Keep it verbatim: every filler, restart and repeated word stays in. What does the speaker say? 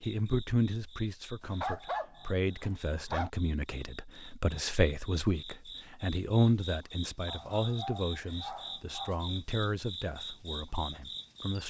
He importuned his priests for comfort, prayed, confessed, and communicated, but his faith was weak, and he owned that, in spite of all his devotions, the strong terrors of death were upon him. From the